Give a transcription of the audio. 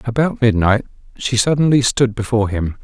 About midnight, she suddenly stood before him,